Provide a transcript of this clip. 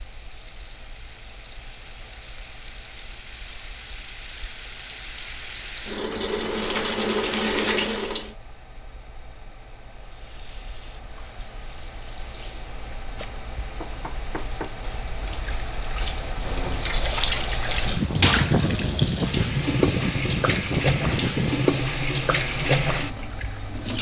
(no speech)